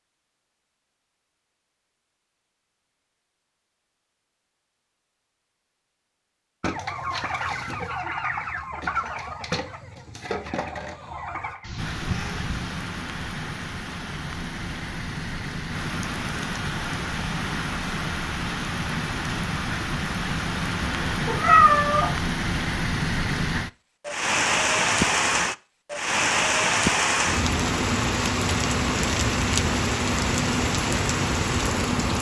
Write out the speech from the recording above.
(no speech)